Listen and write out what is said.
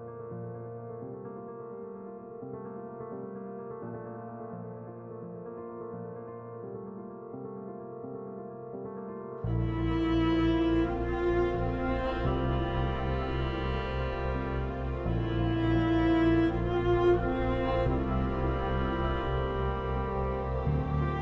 (no speech)